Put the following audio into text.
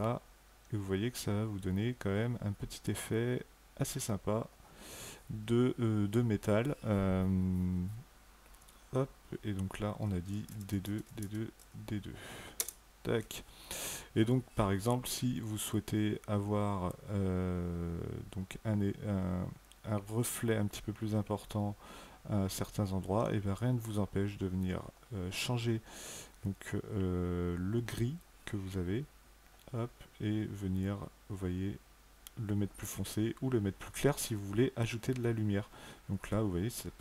Voilà. Et vous voyez que ça va vous donner quand même un petit effet assez sympa de métal. Hop, et donc là on a dit D2, D2, D2. Tac. Et donc par exemple si vous souhaitez avoir donc un reflet un petit peu plus important à certains endroits, et bien rien ne vous empêche de venir changer donc le gris que vous avez, hop, et venir, vous voyez, le mettre plus foncé ou le mettre plus clair si vous voulez ajouter de la lumière. Donc là vous voyez ça